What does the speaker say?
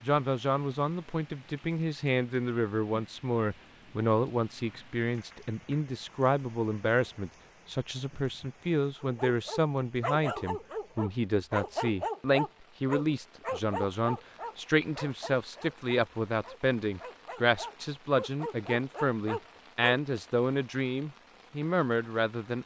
Jean Valjean was on the point of dipping his hand in the river once more, when all at once he experienced an indescribable embarrassment, such as a person feels when there is someone behind him whom he does not see. At length he released Jean Valjean, straightened himself stiffly up without bending, grasped his bludgeon again firmly, and, as though in a dream, he murmured rather than